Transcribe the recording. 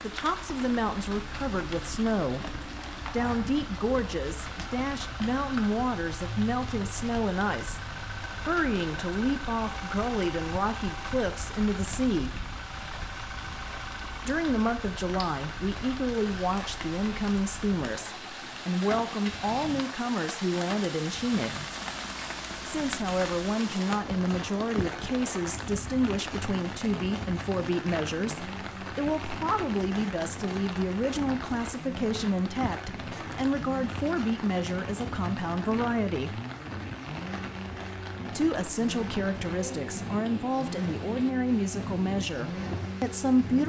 The tops of the mountains were covered with snow. Down deep gorges dashed mountain waters of melting snow and ice, hurrying to leap off gullied and rocky cliffs into the sea. During the month of July, we eagerly watched the incoming steamers and welcomed all newcomers who landed in Chimay. Since, however, one cannot in the majority of cases distinguish between 2-beat and 4-beat measures, it will probably be best to leave the original classification intact and regard 4-beat measure as a compound variety. 2 essential characteristics are involved in the ordinary musical measure, yet some beautiful